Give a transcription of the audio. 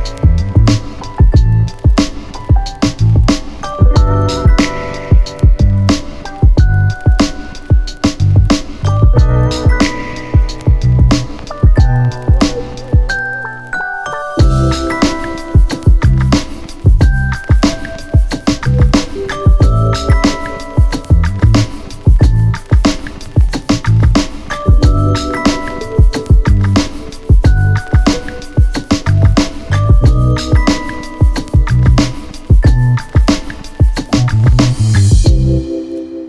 (no speech)